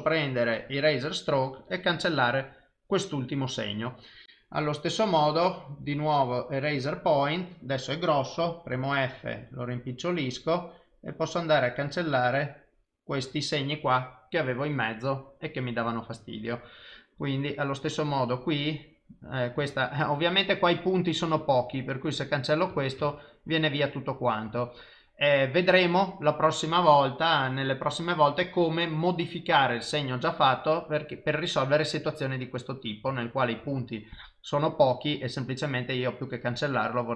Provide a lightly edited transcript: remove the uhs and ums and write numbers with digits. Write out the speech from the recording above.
prendere Eraser Stroke e cancellare quest'ultimo segno. Allo stesso modo, di nuovo Eraser Point, adesso è grosso, premo F, lo rimpicciolisco e posso andare a cancellare questi segni qua che avevo in mezzo e che mi davano fastidio. Quindi allo stesso modo qui, ovviamente qua i punti sono pochi, per cui se cancello questo viene via tutto quanto. Vedremo la prossima volta, nelle prossime volte, come modificare il segno già fatto per risolvere situazioni di questo tipo, nel quale i punti sono pochi e semplicemente io, più che cancellarlo,